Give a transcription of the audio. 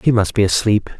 He must be asleep.